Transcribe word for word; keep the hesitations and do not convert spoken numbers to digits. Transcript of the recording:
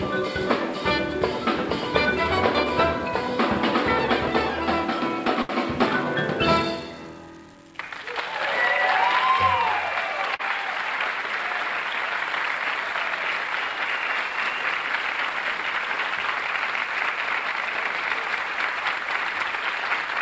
(no speech)